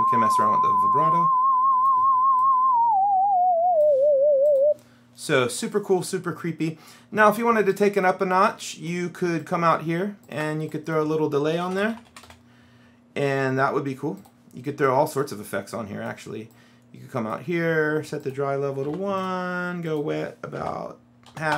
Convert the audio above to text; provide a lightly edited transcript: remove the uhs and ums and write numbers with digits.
We can mess around with the vibrato. So super cool, super creepy. Now if you wanted to take it up a notch, you could come out here and you could throw a little delay on there. And that would be cool. You could throw all sorts of effects on here actually. You could come out here, set the dry level to 1, go wet about half.